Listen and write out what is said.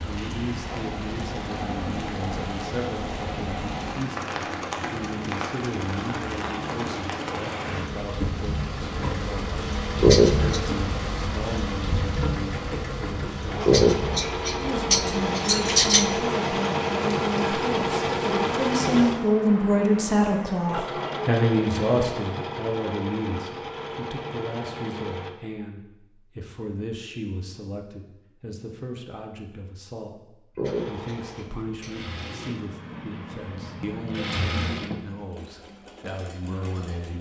The use of neurons in several cognitive diseases, including considerable neural resources directly involved in focus, recall, clarity, small memory, and critical thinking. Yes, Martin, I've heard the same thing about embroidery quilts. Crimson gold embroidered saddlecloth. Having exhausted all other means, he took the last resort, and, if for this she was selected as the first object of assault, methinks the punishment exceedeth the offence. He only knows, doubted Merlin as he